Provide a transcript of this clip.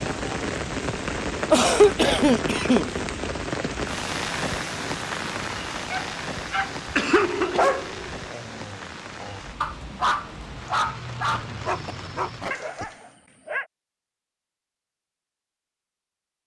(no speech)